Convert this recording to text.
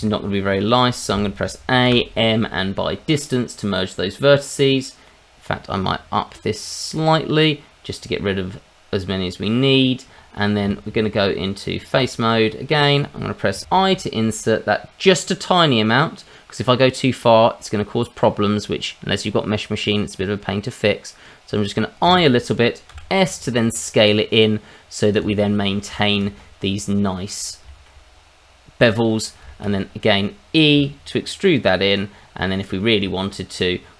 It's not going to be very nice, so I'm going to press A, M, and by distance to merge those vertices. In fact, I might up this slightly just to get rid of as many as we need. And then we're going to go into face mode again. I'm going to press I to insert that just a tiny amount, because if I go too far, it's going to cause problems, which, unless you've got Mesh Machine, it's a bit of a pain to fix. So I'm just going to I a little bit, S to then scale it in, so that we then maintain these nice bevels. And then again, E to extrude that in. And then if we really wanted to,